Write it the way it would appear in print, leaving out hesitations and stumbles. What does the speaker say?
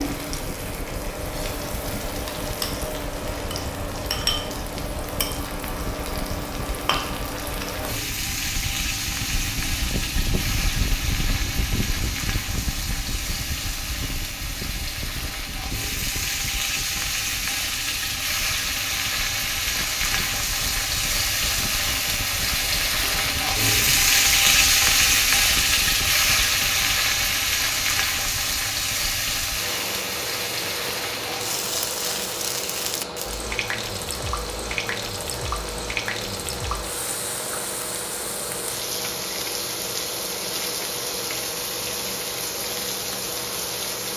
(no speech)